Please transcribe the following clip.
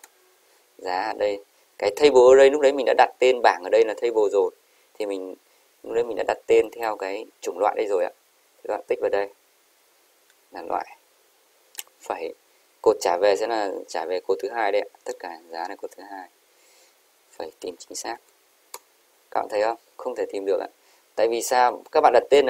Giá ở đây cái table array lúc đấy mình đã đặt tên bảng ở đây là table rồi, thì lúc đấy mình đã đặt tên theo cái chủng loại đây rồi ạ. Các bạn tích vào đây là loại phẩy, cột trả về sẽ là trả về cột thứ hai đây ạ. Tất cả giá này cột thứ hai. Phẩy tìm chính xác. Các bạn thấy không? Không thể tìm được ạ. Tại vì sao? Các bạn đặt tên